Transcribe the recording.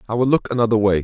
I will look another way.